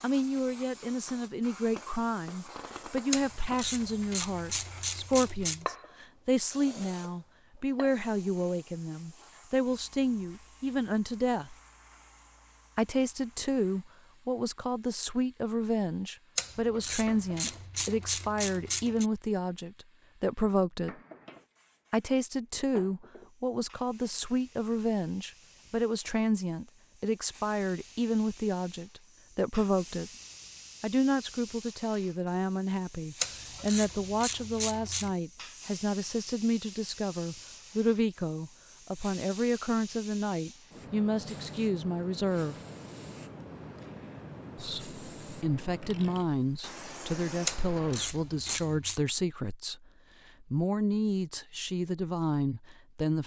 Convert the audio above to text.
I mean, you are yet innocent of any great crime, but you have passions in your heart, scorpions. They sleep now. Beware how you awaken them. They will sting you, even unto death." I tasted, too, what was called the sweet of revenge, but it was transient. It expired even with the object that provoked it. I tasted, too, what was called the sweet of revenge, but it was transient. It expired even with the object that provoked it. I do not scruple to tell you that I am unhappy, and that the watch of the last night has not assisted me to discover Ludovico. Upon every occurrence of the night, you must excuse my reserve. Infected minds to their death pillows will discharge their secrets. More needs she the divine than the